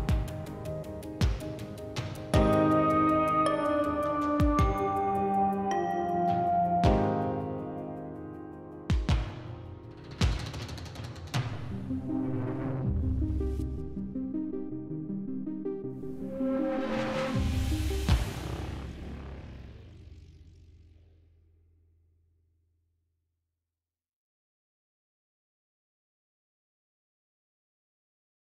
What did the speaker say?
(no speech)